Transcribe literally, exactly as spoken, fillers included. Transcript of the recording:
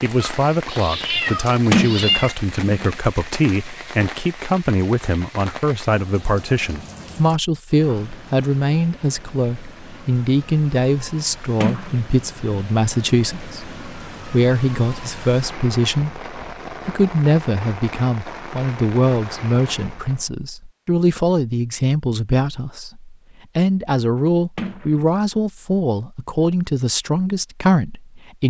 It was five o'clock, the time when she was accustomed to make her cup of tea and keep company with him on her side of the partition. Marshall Field had remained as clerk in Deacon Davis's store in Pittsfield, Massachusetts, where he got his first position. He could never have become one of the world's merchant princes. We really follow the examples about us, and as a rule, we rise or fall according to the strongest current in